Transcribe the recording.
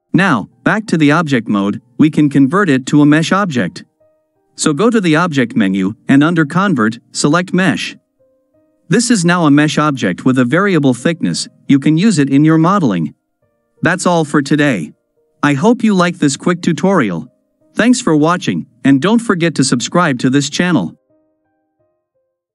Now, back to the object mode, we can convert it to a mesh object. So go to the object menu, and under Convert, select Mesh. This is now a mesh object with a variable thickness. You can use it in your modeling. That's all for today. I hope you like this quick tutorial. Thanks for watching, and don't forget to subscribe to this channel.